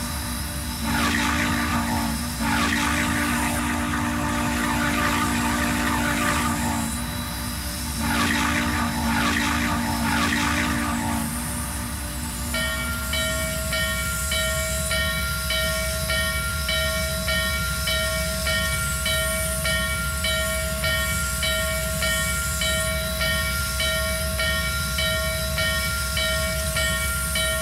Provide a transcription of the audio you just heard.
(no speech)